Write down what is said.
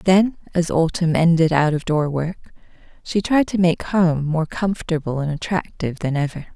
Then, as Autumn ended out-of-door work, she tried to make home more comfortable and attractive than ever.